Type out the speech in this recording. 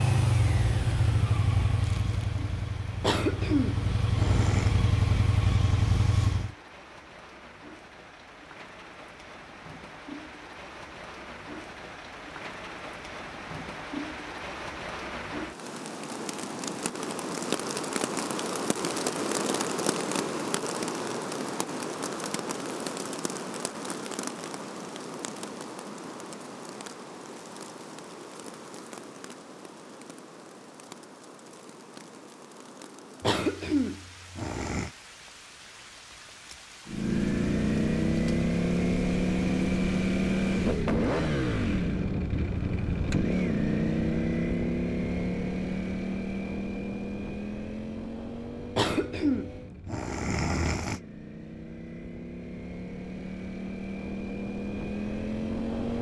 (no speech)